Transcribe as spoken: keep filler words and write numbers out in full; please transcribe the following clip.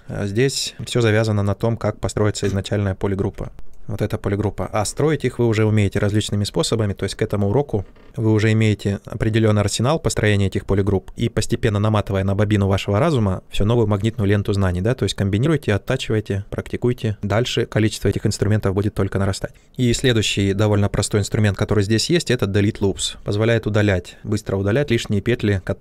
Здесь все завязано на том, как построится изначальная полигруппа. Вот эта полигруппа. А строить их вы уже умеете различными способами, то есть к этому уроку вы уже имеете определенный арсенал построения этих полигрупп, и постепенно наматывая на бобину вашего разума всю новую магнитную ленту знаний, да, то есть комбинируйте, оттачивайте, практикуйте. Дальше количество этих инструментов будет только нарастать. И следующий довольно простой инструмент, который здесь есть, это Delete Loops. Позволяет удалять, быстро удалять лишние петли,